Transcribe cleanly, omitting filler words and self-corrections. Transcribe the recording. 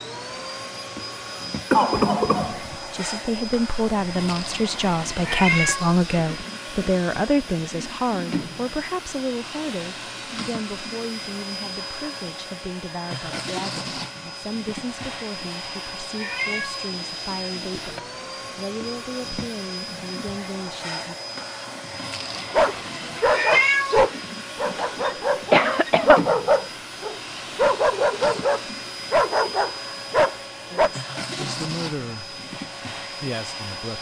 Just as they had been pulled out of the monster's jaws by Cadmus long ago. But there are other things as hard, or perhaps a little harder, done before you can even have the privilege of being devoured by the dragon. At some distance beforehand, he perceived 4 streams of fiery vapor, regularly appearing and again vanishing. What's the matter? He asked in a breathless